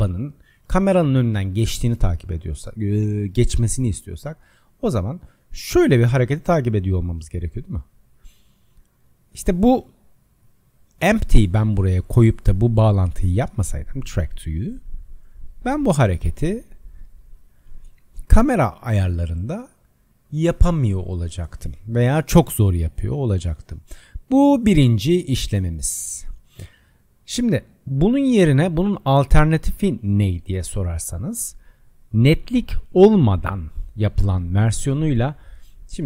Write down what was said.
arpanın kameranın önünden geçtiğini takip ediyorsak, geçmesini istiyorsak o zaman şöyle bir hareketi takip ediyor olmamız gerekiyor değil mi? İşte bu empty ben buraya koyup da bu bağlantıyı yapmasaydım track to'yu, ben bu hareketi kamera ayarlarında yapamıyor olacaktım veya çok zor yapıyor olacaktım. Bu birinci işlemimiz. Şimdi bunun yerine bunun alternatifi ne diye sorarsanız netlik olmadan yapılan versiyonuyla